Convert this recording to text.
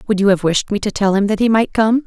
Would you have wished me to tell him that he might come?